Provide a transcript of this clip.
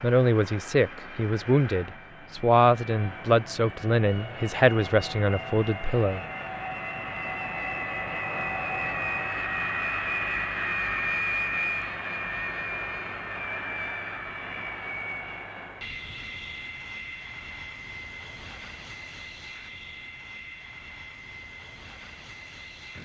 Not only was he sick, he was wounded. Swathed in blood-soaked linen, his head was resting on a folded pillow.